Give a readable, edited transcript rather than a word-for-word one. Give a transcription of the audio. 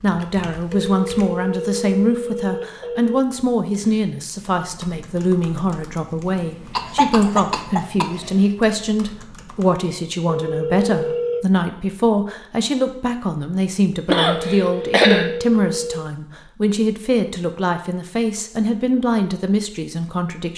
Now Darrow was once more under the same roof with her, and once more his nearness sufficed to make the looming horror drop away. She broke off, confused, and he questioned, "What is it you want to know better?" The night before, as she looked back on them, they seemed to belong to the old ignorant, timorous time, when she had feared to look life in the face and had been blind to the mysteries and contradictions